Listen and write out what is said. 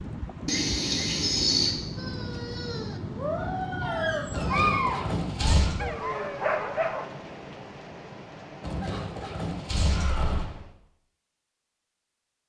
(no speech)